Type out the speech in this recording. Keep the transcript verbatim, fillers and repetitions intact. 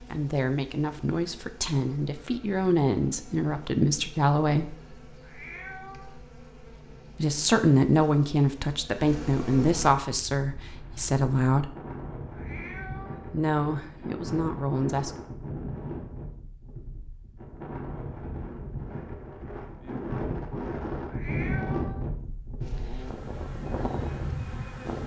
And there, make enough noise for ten and defeat your own ends, interrupted Mister Galloway. It is certain that no one can have touched the banknote in this office, sir, he said aloud. No, it was not Roland's esque.